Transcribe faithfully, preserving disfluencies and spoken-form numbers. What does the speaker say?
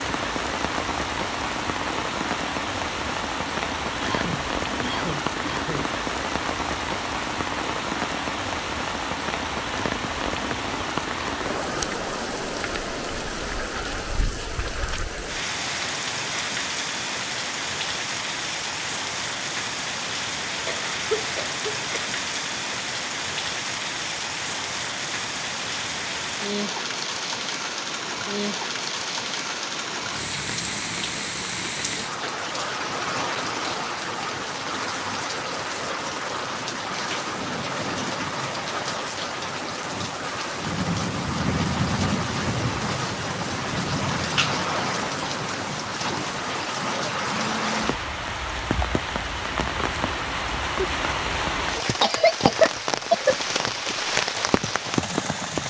(no speech)